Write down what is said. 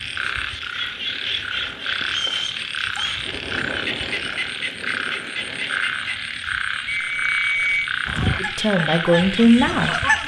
Turn by going to now.